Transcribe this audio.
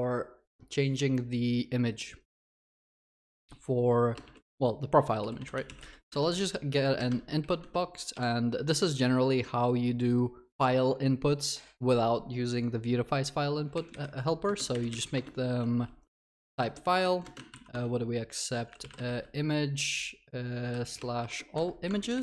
or changing the image for, well, the profile image, right? So let's just get an input box, and this is generally how you do file inputs without using the Vuetify's file input helper. So you just make them type file. What do we accept? Image / all images.